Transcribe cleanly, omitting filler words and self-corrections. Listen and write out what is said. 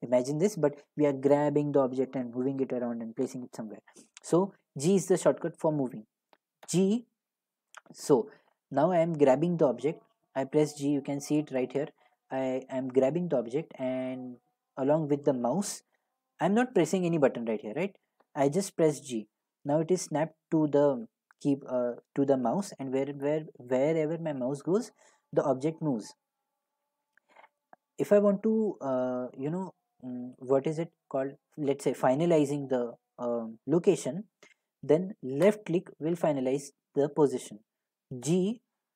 Imagine this, but we are grabbing the object and moving it around and placing it somewhere. So G is the shortcut for moving. G. So now I am grabbing the object. I press G, you can see it right here. I am grabbing the object, and along with the mouse, I'm not pressing any button right here, right? I just press G. Now it is snapped to the key, to the mouse, and wherever my mouse goes, the object moves. If I want to what is it called, let's say finalizing the location, then left click will finalize the position. G